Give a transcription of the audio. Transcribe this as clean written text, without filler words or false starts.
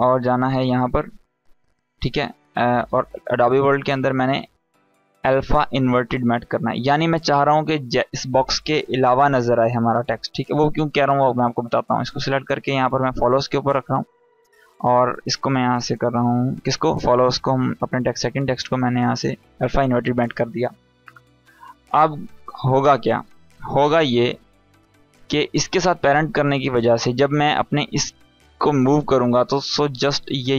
और जाना है यहाँ पर, ठीक है। और अडोबी वर्ल्ड के अंदर मैंने अल्फा इन्वर्टेड मैट करना है, यानी मैं चाह रहा हूँ कि इस बॉक्स के अलावा नजर आए हमारा टेक्स्ट, ठीक है। वो क्यों कह रहा हूँ वो मैं आपको बताता हूँ। इसको सिलेक्ट करके यहाँ पर मैं फॉलोअर्स के ऊपर रख रहा हूँ और इसको मैं यहाँ से कर रहा हूँ किसको, फॉलोअर्स को। हम अपने टेक्स्ट सेकंड टेक्स्ट को मैंने यहाँ से अल्फा इन्वर्टेड मैट कर दिया। अब होगा क्या, होगा ये कि इसके साथ पेरेंट करने की वजह से जब मैं अपने इसको मूव करूँगा तो सो जस्ट ये